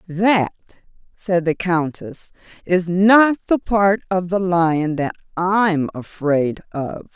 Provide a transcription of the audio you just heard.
"That," said the Countess, "is not the part of the lion that I'm afraid of."